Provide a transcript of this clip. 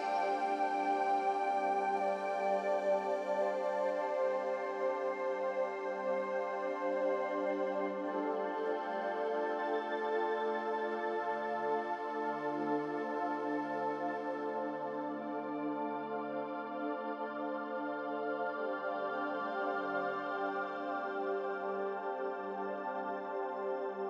(no speech)